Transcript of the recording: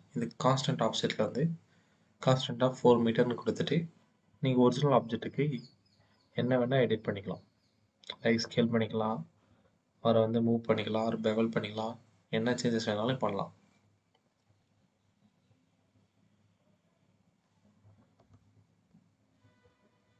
இது கான்ஸ்டன்ட் ஆஃப்செட்டில் வந்து கான்ஸ்டன்ட்டாக 4 மீட்டர்னு கொடுத்துட்டு நீங்கள் ஒரிஜினல் ஆப்ஜெக்ட்டுக்கு என்ன வேணால் எடிட் பண்ணிக்கலாம். லைக் ஸ்கேல் பண்ணிக்கலாம், அவரை வந்து மூவ் பண்ணிக்கலாம், ஒரு பெவல் பண்ணிக்கலாம், என்ன சேஞ்சஸ் வேணாலும் பண்ணலாம்.